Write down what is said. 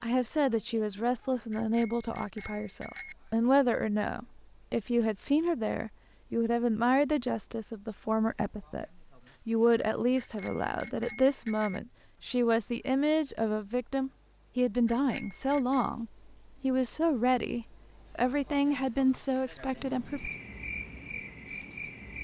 I have said that she was restless and unable to occupy herself, and whether or no, if you had seen her there, you would have admired the justice of the former epithet, you would at least have allowed that at this moment she was the image of a victim. He had been dying so long, he was so ready, everything had been so expected and prepared.